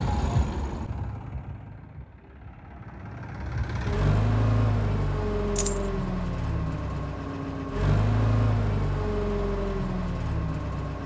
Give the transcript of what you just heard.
(no speech)